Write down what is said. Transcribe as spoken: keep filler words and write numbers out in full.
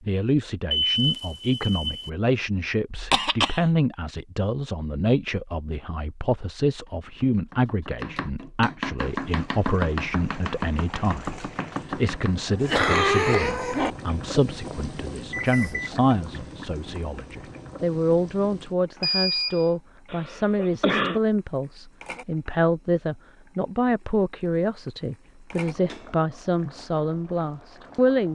The elucidation of economic relationships, depending as it does on the nature of the hypothesis of human aggregation actually in operation at any time, is considered to be subordinate and subsequent to this general science of sociology. They were all drawn towards the house door by some irresistible impulse, impelled thither not by a poor curiosity, but as if by some solemn blast, willing